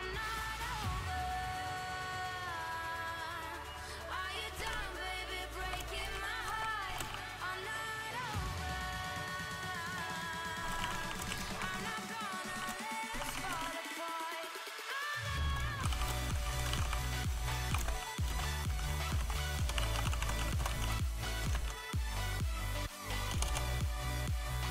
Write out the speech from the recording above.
(no speech)